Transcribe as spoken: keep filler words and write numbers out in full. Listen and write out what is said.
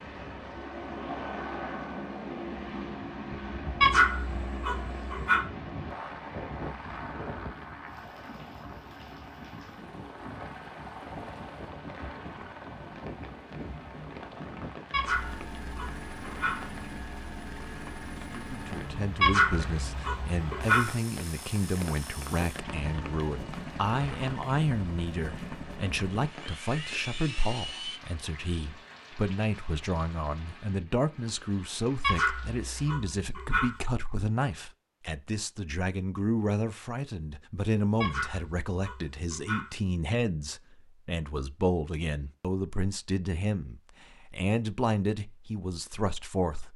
Head to his business, and everything in the kingdom went to wreck and ruin. "I am Iron Meter, and should like to fight Shepherd Paul," answered he. But night was drawing on, and the darkness grew so thick that it seemed as if it could be cut with a knife. At this the dragon grew rather frightened, but in a moment had recollected his eighteen heads, and was bold again, though the prince did to him, and blinded he was thrust forth.